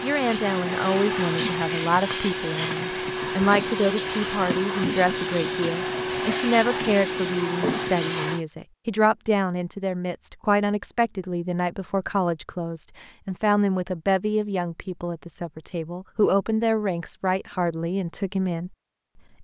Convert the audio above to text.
Your Aunt Ellen always wanted to have a lot of people around, and liked to go to tea parties and dress a great deal, and she never cared for reading or studying music. He dropped down into their midst quite unexpectedly the night before college closed, and found them with a bevy of young people at the supper table, who opened their ranks right heartily and took him in.